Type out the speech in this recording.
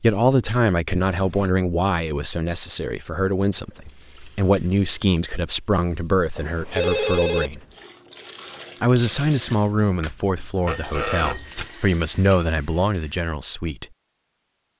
Yet all the time I could not help wondering why it was so necessary for her to win something, and what new schemes could have sprung to birth in her ever-fertile brain. I was assigned a small room on the 4th floor of the hotel, for you must know that I belonged to the general suite.